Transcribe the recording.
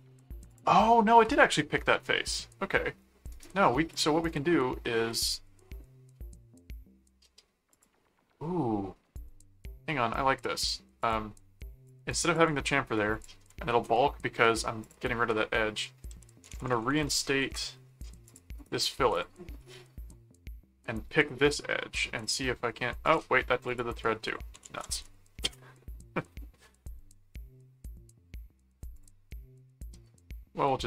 Oh, no, it did actually pick that face. Okay. No, so what we can do is... Ooh. Hang on, I like this. Instead of having the chamfer there, and it'll bulk because I'm getting rid of that edge, I'm going to reinstate this fillet and pick this edge and see if I can't... Oh, wait, that deleted the thread too. Nuts. Well, we'll just